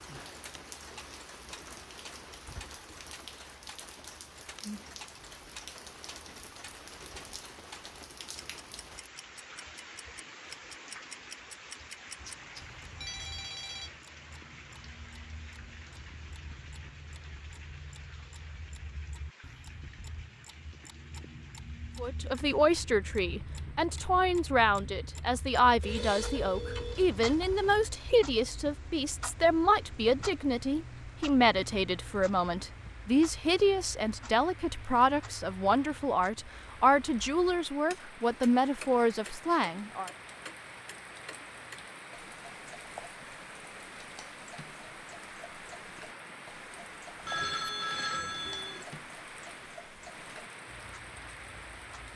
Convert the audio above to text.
Of the oyster tree, and twines round it, as the ivy does the oak. Even in the most hideous of beasts there might be a dignity. He meditated for a moment. These hideous and delicate products of wonderful art are to jewelers' work what the metaphors of slang are.